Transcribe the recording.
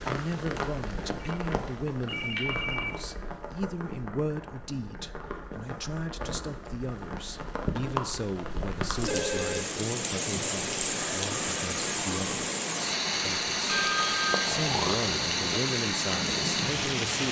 Never wronged any of the women in your house, either in word or deed, and I tried to stop the others. Even so were the soldiers lying all buckled up, one against the other. Oedipus. Some one of the women inside was fighting the suitors